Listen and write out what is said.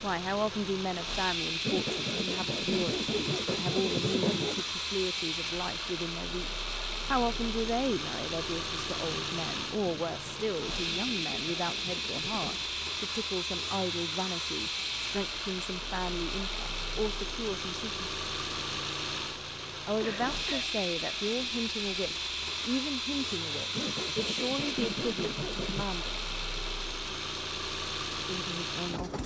Why, how often do men of family and fortune inhabit moored cities that have all the mean superfluities of life within their reach? How often do they marry their daughters to old men, or, worse still, to young men without heads or hearts, to tickle some idle vanity, strengthen some family interest, or secure some secrecy? I was about to say that your hinting a wish, even hinting a wish, would surely be equivalent to commanding into his own office.